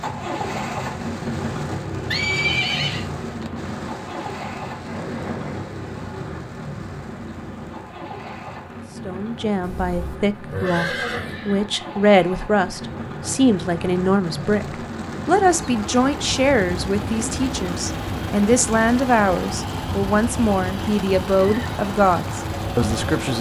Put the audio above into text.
Stone jammed by a thick wall, which, red with rust, seemed like an enormous brick. Let us be joint sharers with these teachers, and this land of ours will once more be the abode of gods. As the scriptures